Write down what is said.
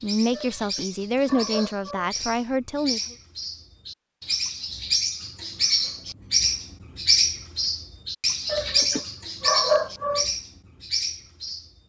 Make yourself easy. There is no danger of that, for I heard Tilney.